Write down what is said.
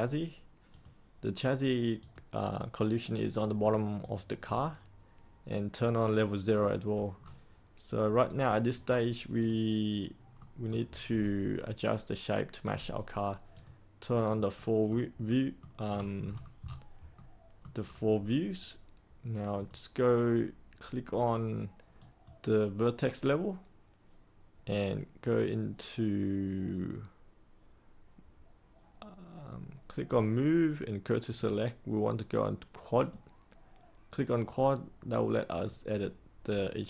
chassis. The chassis collision is on the bottom of the car, and turn on level 0 as well. So right now at this stage we need to adjust the shape to match our car. Turn on the full view, the 4 views. Now let's go click on the vertex level and go into click on move and go to select. We want to go on quad. Click on quad. That will let us edit the